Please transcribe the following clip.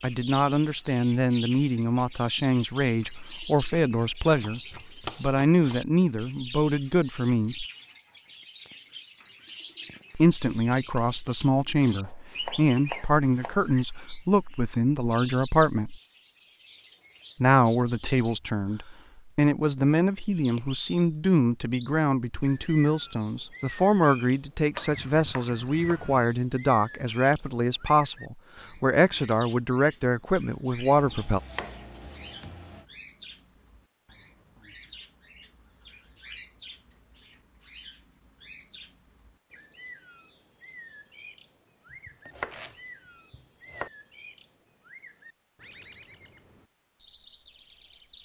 I did not understand then the meaning of Ma Ta-Sheng's rage or Feodor's pleasure, but I knew that neither boded good for me. Instantly I crossed the small chamber, and, parting the curtains, looked within the larger apartment. Now were the tables turned, and it was the men of Helium who seemed doomed to be ground between two millstones. The former agreed to take such vessels as we required into dock as rapidly as possible, where Exodar would direct their equipment with water propellers.